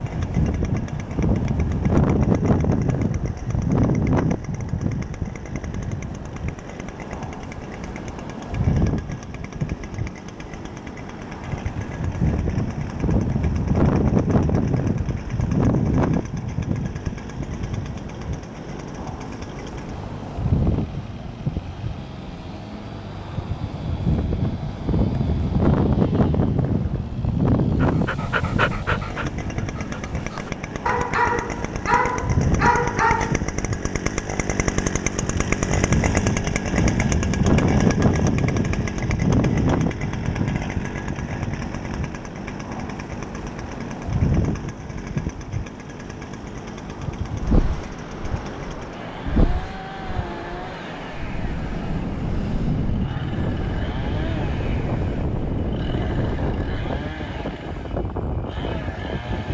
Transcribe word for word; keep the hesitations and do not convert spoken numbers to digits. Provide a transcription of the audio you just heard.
(no speech)